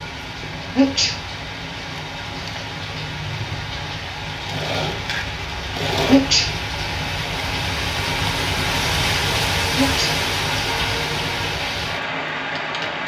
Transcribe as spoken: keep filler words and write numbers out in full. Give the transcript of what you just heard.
(no speech)